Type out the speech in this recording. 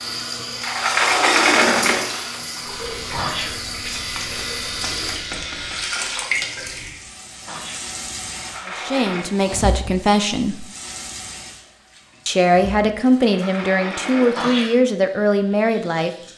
Ashamed to make such a confession, Cherry had accompanied him during 2 or 3 years of their early married life